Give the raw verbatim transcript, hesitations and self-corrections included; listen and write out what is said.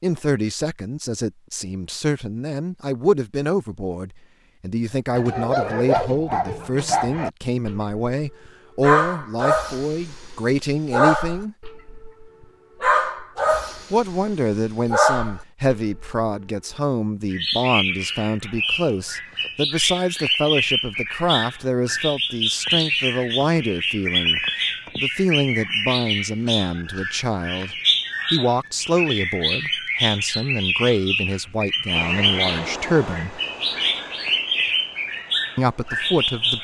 In thirty seconds, as it seemed certain then, I would have been overboard. And do you think I would not have laid hold of the first thing that came in my way? Or, life buoy, grating, anything? What wonder that when some heavy prod gets home, the bond is found to be close, that besides the fellowship of the craft there is felt the strength of a wider feeling, the feeling that binds a man to a child. He walked slowly aboard, handsome and grave in his white gown and large turban. Up at the foot of the